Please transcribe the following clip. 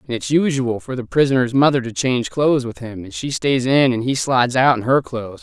and it's usual for the prisoner's mother to change clothes with him, and she stays in and he slides out in her clothes.